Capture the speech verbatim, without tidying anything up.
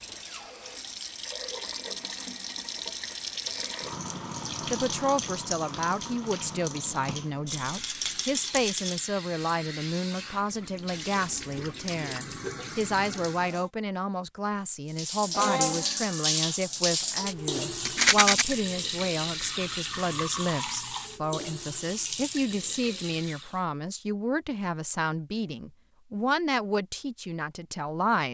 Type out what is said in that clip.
The patrols were still about. He would still be sighted, no doubt. His face in the silvery light of the moon looked positively ghastly with terror. His eyes were wide open and almost glassy, and his whole body was trembling as if with ague, while a piteous wail escaped his bloodless lips. Slow emphasis. If you deceived me in your promise, you were to have a sound beating, one that would teach you not to tell lies.